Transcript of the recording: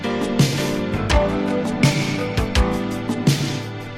(no speech)